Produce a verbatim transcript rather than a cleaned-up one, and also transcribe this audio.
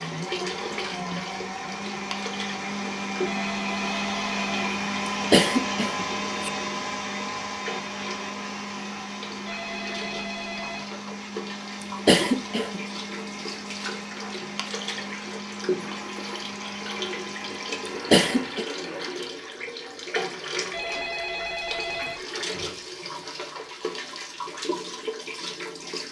(no speech)